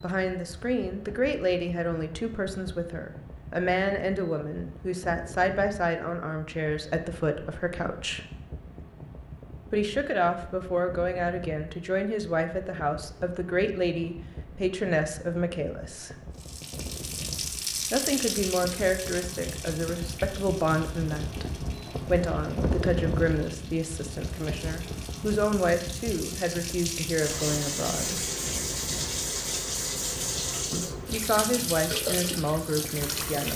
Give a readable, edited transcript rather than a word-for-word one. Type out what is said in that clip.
Behind the screen, the great lady had only 2 persons with her, a man and a woman, who sat side by side on armchairs at the foot of her couch. But he shook it off before going out again to join his wife at the house of the great lady, patroness of Michaelis. Nothing could be more characteristic of the respectable bond than that, went on, with a touch of grimness, the assistant commissioner, whose own wife, too, had refused to hear of going abroad. He saw his wife in a small group near the piano.